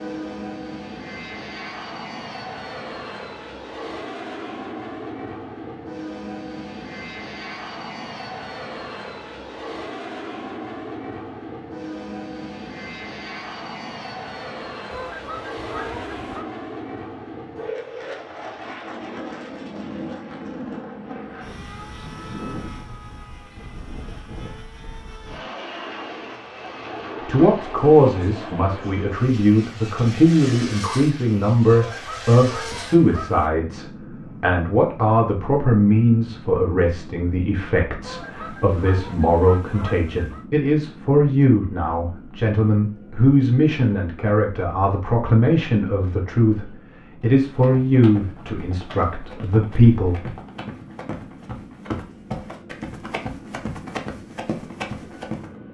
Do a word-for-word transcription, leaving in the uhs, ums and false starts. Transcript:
To what causes must we attribute the continually increasing number of suicides, and what are the proper means for arresting the effects of this moral contagion? It is for you now, gentlemen, whose mission and character are the proclamation of the truth. It is for you to instruct the people.